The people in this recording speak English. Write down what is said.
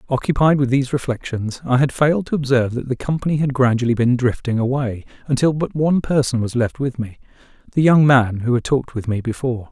Occupied with these reflections, I had failed to observe that the company had gradually been drifting away, until but one person was left with me, the young man who had talked with me before.